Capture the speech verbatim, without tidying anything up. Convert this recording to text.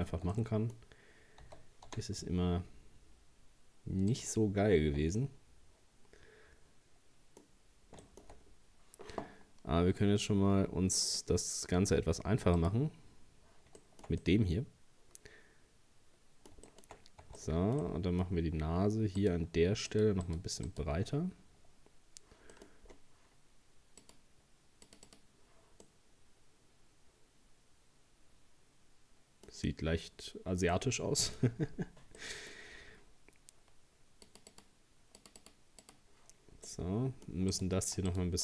einfach machen kann. Das ist immer nicht so geil gewesen. Aber wir können jetzt schon mal uns das Ganze etwas einfacher machen. Mit dem hier. So, und dann machen wir die Nase hier an der Stelle noch mal ein bisschen breiter. Sieht leicht asiatisch aus. So, müssen das hier noch mal ein bisschen